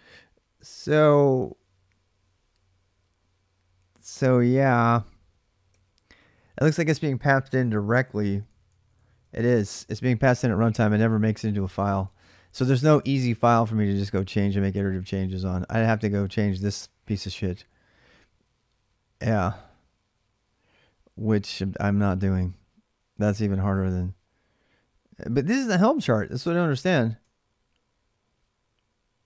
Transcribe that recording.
So yeah. It looks like it's being passed in directly. It is. It's being passed in at runtime. It never makes it into a file. So there's no easy file for me to just go change and make iterative changes on. I'd have to go change this piece of shit. Yeah. Which I'm not doing. That's even harder than... But this is the Helm chart. That's what I don't understand.